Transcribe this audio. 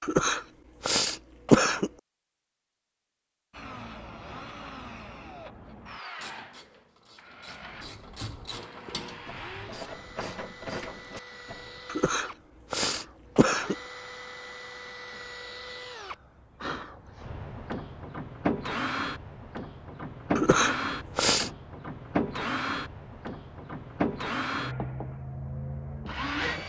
(no speech)